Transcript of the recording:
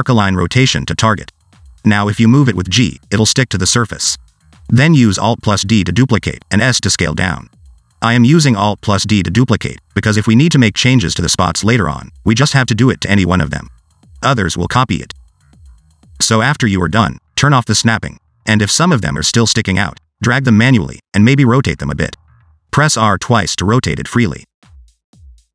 align rotation to target. Now if you move it with G, it'll stick to the surface. Then use Alt plus D to duplicate and S to scale down. I am using Alt plus D to duplicate, because if we need to make changes to the spots later on, we just have to do it to any one of them. Others will copy it. So after you are done, turn off the snapping, and if some of them are still sticking out, drag them manually, and maybe rotate them a bit. Press R twice to rotate it freely.